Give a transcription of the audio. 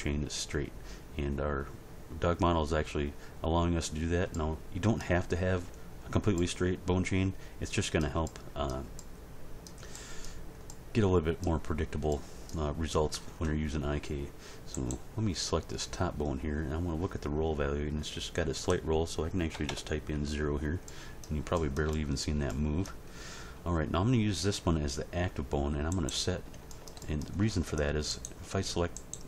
chain is straight, and our dog model is actually allowing us to do that. Now, you don't have to have a completely straight bone chain. It's just going to help get a little bit more predictable results when you're using IK. So let me select this top bone here, and I'm going to look at the roll value, and it's just got a slight roll, so I can actually just type in 0 here, and you probably barely even seen that move. Alright, now I'm going to use this one as the active bone, and I'm going to set, and the reason for that is if I select